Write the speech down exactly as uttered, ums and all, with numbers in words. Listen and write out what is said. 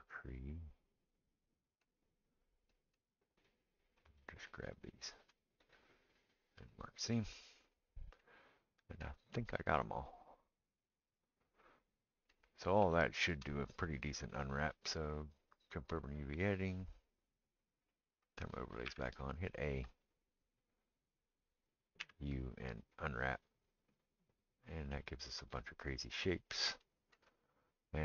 Cree. Just grab these and mark C. And I think I got them all. So all that should do a pretty decent unwrap. So jump over to U V editing, turn my overlays back on, hit A, U, and unwrap. And that gives us a bunch of crazy shapes.